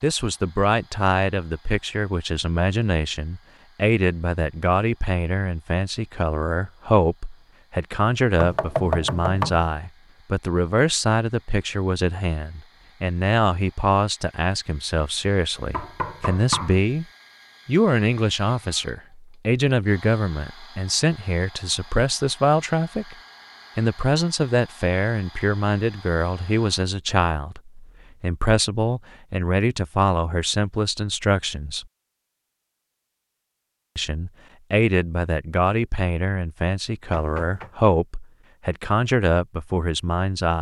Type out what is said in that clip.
This was the bright tide of the picture which his imagination, aided by that gaudy painter and fancy colorer, Hope, had conjured up before his mind's eye. But the reverse side of the picture was at hand, and now he paused to ask himself seriously, can this be? You are an English officer, agent of your government, and sent here to suppress this vile traffic? In the presence of that fair and pure-minded girl he was as a child, impressible and ready to follow her simplest instructions. Aided by that gaudy painter and fancy colorer, Hope, had conjured up before his mind's eye.